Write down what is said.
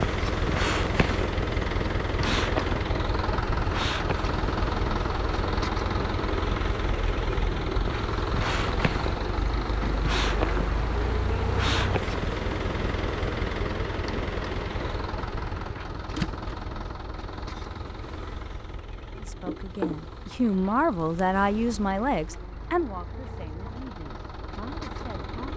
He spoke again. "You marvel that I use my legs and walk the same as you do. God has said